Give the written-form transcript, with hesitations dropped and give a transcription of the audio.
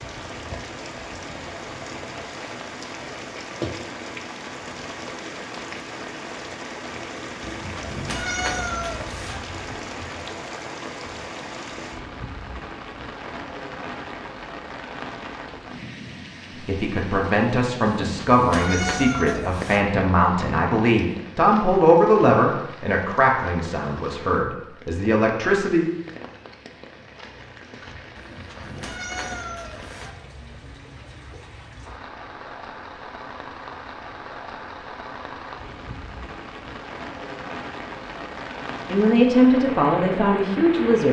If he could prevent us from discovering the secret of Phantom Mountain, I believed. Tom pulled over the lever, and a crackling sound was heard as the electricity And when they attempted to follow, they found a huge lizard